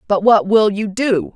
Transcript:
But what will you do?